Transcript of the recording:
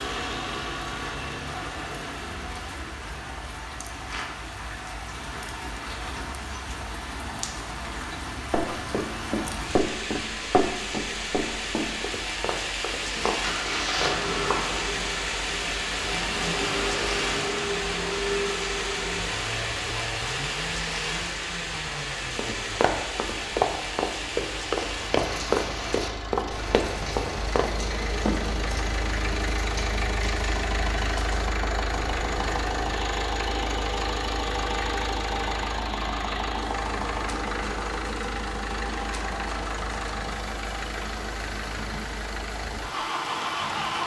(no speech)